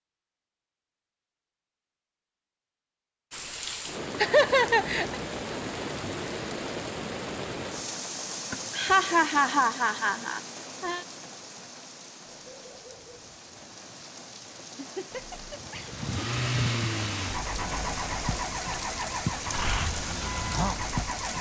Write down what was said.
Ha ha ha ha ha ha ha.